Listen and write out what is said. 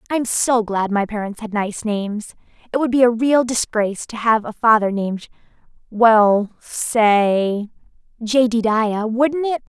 I'm so glad my parents had nice names. It would be a real disgrace to have a father named, well, say, Jedediah, wouldn't it?